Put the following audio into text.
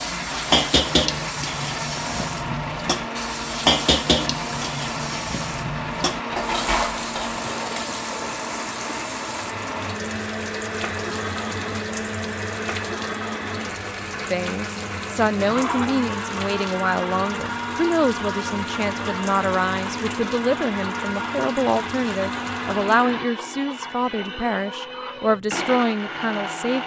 Fangs saw no inconvenience in waiting a while longer. Who knows whether some chance would not arise which would deliver him from the horrible alternative of allowing Ursula's father to perish, or of destroying the Colonel's safety?